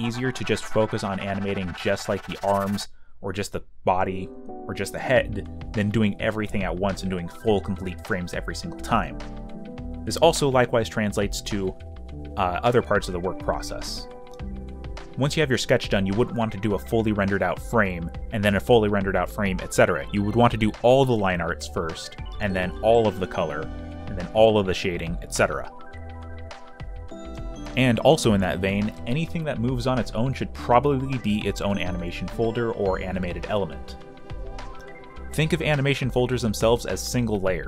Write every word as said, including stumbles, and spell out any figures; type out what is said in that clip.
easier to just focus on animating just like the arms or just the body or just the head than doing everything at once and doing full complete frames every single time. This also likewise translates to uh, other parts of the work process. Once you have your sketch done, you wouldn't want to do a fully rendered out frame, and then a fully rendered out frame, et cetera. You would want to do all the line arts first, and then all of the color, and then all of the shading, et cetera. And also in that vein, anything that moves on its own should probably be its own animation folder or animated element. Think of animation folders themselves as single layers.